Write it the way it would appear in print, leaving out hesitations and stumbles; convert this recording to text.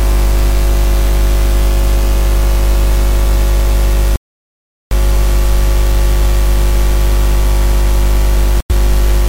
(no speech)